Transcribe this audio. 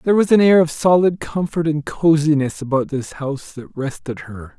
There was an air of solid comfort and coziness about this house that rested her.